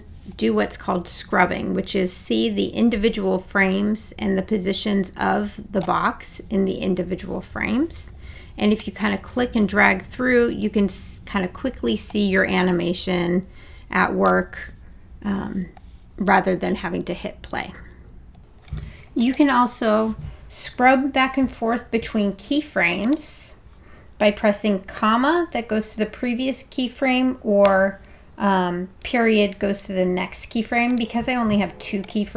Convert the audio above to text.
do what's called scrubbing, which is see the individual frames and the positions of the box in the individual frames. And if you kind of click and drag through, you can kind of quickly see your animation at work rather than having to hit play. You can also scrub back and forth between keyframes by pressing comma that goes to the previous keyframe, or period goes to the next keyframe. Because I only have 2 keyframes,